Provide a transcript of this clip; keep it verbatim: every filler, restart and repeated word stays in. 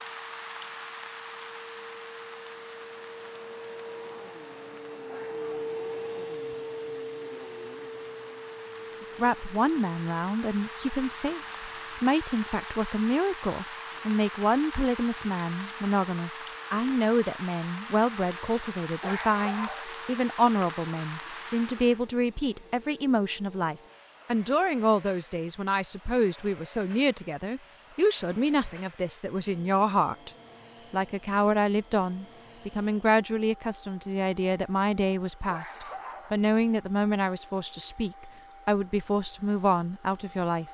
Wrap one man round and keep him safe might in fact work a miracle and make one polygamous man monogamous. I know that men, well-bred, cultivated, refined, even honorable men, seem to be able to repeat every emotion of life. And during all those days when I supposed we were so near together, you showed me nothing of this that was in your heart. Like a coward I lived on, becoming gradually accustomed to the idea that my day was past, but knowing that the moment I was forced to speak, I would be forced to move on, out of your life.